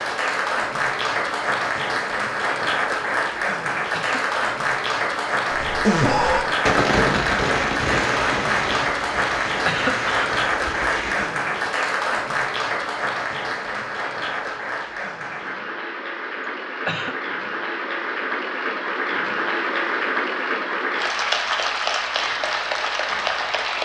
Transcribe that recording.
(no speech)